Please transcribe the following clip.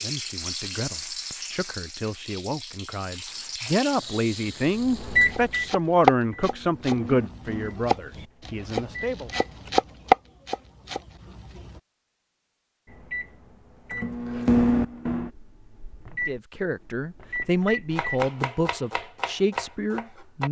Then she went to Gretel, shook her till she awoke, and cried, "Get up, lazy thing! Fetch some water and cook something good for your brother. He is in the stable." Character, they might be called the books of Shakespeare,